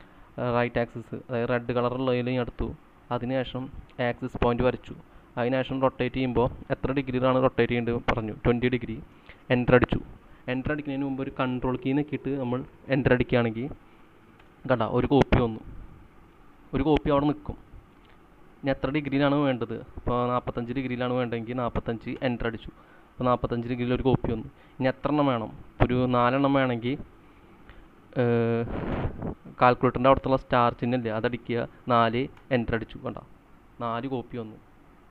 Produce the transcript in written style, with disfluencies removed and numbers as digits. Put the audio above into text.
Right axis, അതായത് red കളറുള്ളതിൽ എടുത്തു. അതിനുശേഷം ആക്സിസ് പോയിന്റ് വരച്ചു. അതിനുശേഷം റൊട്ടേറ്റ് ചെയ്യുമ്പോൾ എത്ര ഡിഗ്രിയിലാണ് റൊട്ടേറ്റ് ചെയ്യേണ്ടത് പറഞ്ഞു, 20 ഡിഗ്രി. എൻ്റർ അടിച്ചു. എൻ്റർ അടിക്കുന്നതിന് മുമ്പ് ഒരു കൺട്രോൾ കീ നോക്കിയിട്ട് നമ്മൾ എൻ്റർ അടിക്കുകയാണെങ്കിൽ കണ്ട ഒരു കോപ്പി വന്നു. ഒരു കോപ്പി അവിടെ നിൽക്കും. ഇനി എത്ര ഡിഗ്രിയിലാണ് വേണ്ടത്, ഇപ്പോൾ 45 ഡിഗ്രിയിലാണ് വേണ്ടതെങ്കിൽ 45 എൻ്റർ അടിച്ചു. അപ്പോൾ 45 ഡിഗ്രിയിൽ ഒരു കോപ്പി വന്നു. ഇനി എത്ര എണ്ണം വേണം, ഒരു 4 എണ്ണം വേണമെങ്കിൽ കാൽക്കുലേറ്ററിൻ്റെ അവിടുത്തെ സ്റ്റാർ ചിഹ്നമില്ലേ അതടിക്കുക, 4 എൻ്റർ അടിച്ചു. കണ്ട 4 കോപ്പി വന്നു.